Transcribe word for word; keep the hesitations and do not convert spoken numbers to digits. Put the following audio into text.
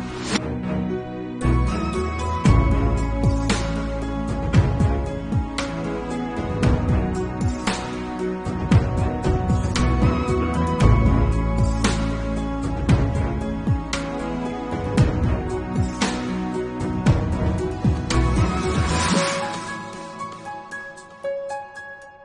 (no speech)